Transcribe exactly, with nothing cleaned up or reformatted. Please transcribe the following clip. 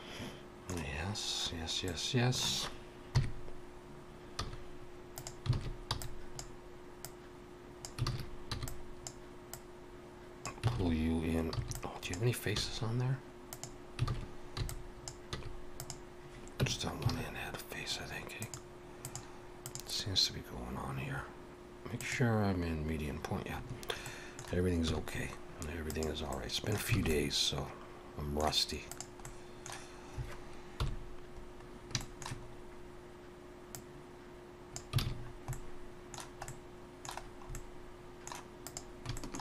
Yes, yes, yes, yes. Pull you in. Oh, do you have any faces on there? Just that one in had a face, I think. Eh? Seems to be going on here. Make sure I'm in median point. Yeah, everything's okay. Everything is all right. It's been a few days, so I'm rusty.